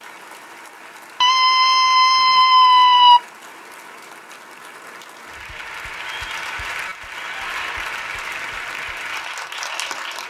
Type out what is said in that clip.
(no speech)